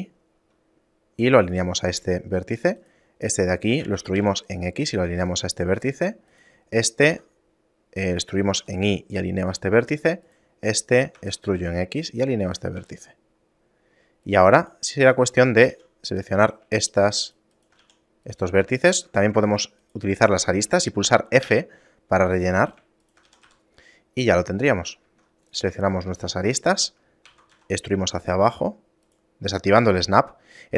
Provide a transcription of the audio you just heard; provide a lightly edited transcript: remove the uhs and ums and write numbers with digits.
y lo alineamos a este vértice. Este de aquí lo extruimos en X y lo alineamos a este vértice. Este extruimos en Y y alineo a este vértice. Este extruyo en X y alineo a este vértice. Y ahora será cuestión de seleccionar estos vértices. También podemos utilizar las aristas y pulsar F para rellenar. Y ya lo tendríamos. Seleccionamos nuestras aristas, extruimos hacia abajo, desactivando el snap.